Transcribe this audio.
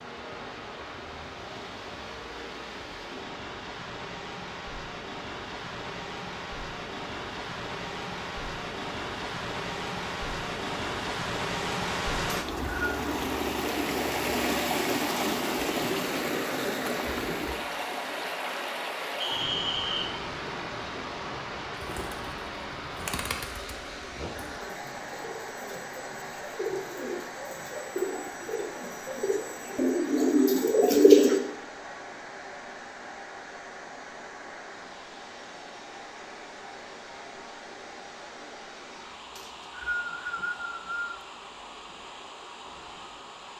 (no speech)